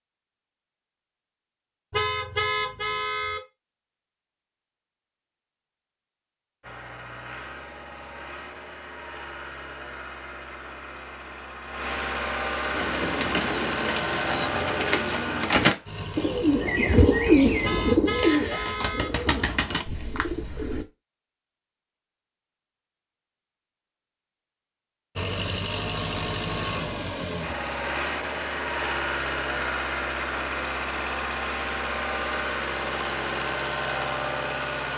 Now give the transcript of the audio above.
(no speech)